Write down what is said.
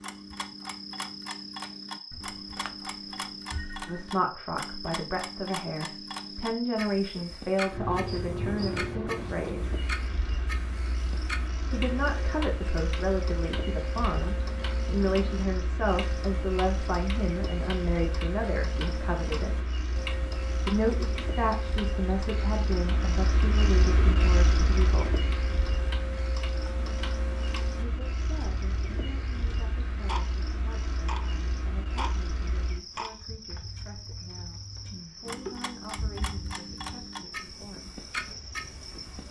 The smock frock by the breadth of a hair. 10 generations failed to alter the turn of a single phrase. He did not covet the post relatively to the farm, in relation to himself as beloved by him and unmarried to another who had coveted it. The note was dispatched as the message had been, and thus he related in words to the revolt.